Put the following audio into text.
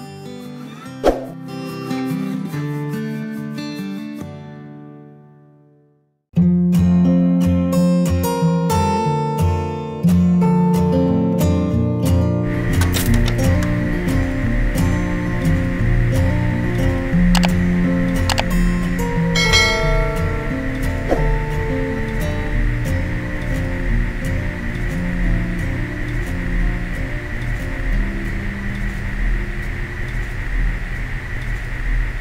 (no speech)